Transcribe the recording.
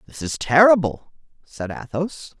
"This is terrible," said Athos.